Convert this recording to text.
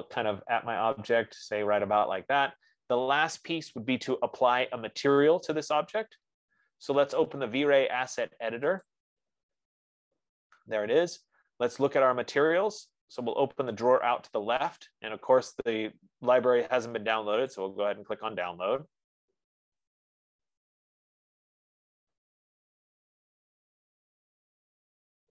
kind of at my object, say right about like that. The last piece would be to apply a material to this object. So let's open the V-Ray asset editor. There it is. Let's look at our materials. So we'll open the drawer out to the left. And of course, the library hasn't been downloaded. So we'll go ahead and click on download.